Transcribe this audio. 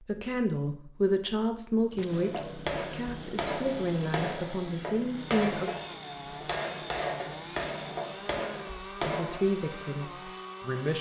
A candle with a charred smoking wick cast its flickering light upon the same scene of the 3 victims. Remission